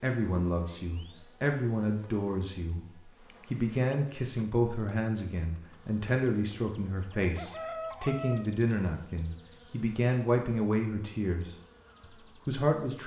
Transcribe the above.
Everyone loves you. Everyone adores you. He began kissing both her hands again and tenderly stroking her face. Taking the dinner napkin, he began wiping away her tears, whose heart was